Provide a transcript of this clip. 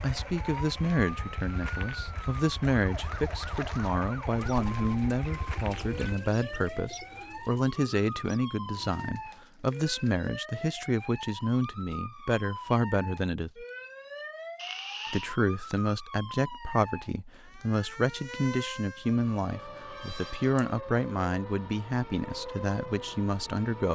"I speak of this marriage," returned Nicholas, "of this marriage, fixed for to morrow by one who never faltered in a bad purpose, or lent his aid to any good design; of this marriage, the history of which is known to me better, far better than it is the truth, the most abject poverty, the most wretched condition of human life, with a pure and upright mind, would be happiness to that which you must undergo.